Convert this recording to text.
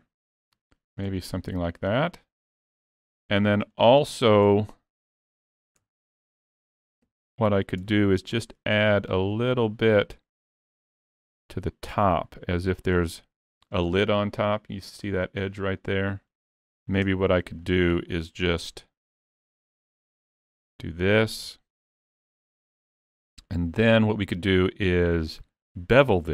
Maybe something like that. And then also what I could do is just add a little bit to the top, as if there's a lid on top. You see that edge right there? Maybe what I could do is just do this. And then what we could do is bevel this.